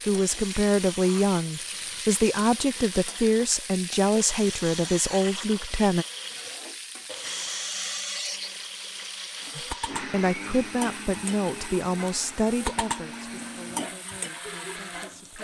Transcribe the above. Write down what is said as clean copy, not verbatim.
who was comparatively young, was the object of the fierce and jealous hatred of his old lieutenant, and I could not but note the almost studied efforts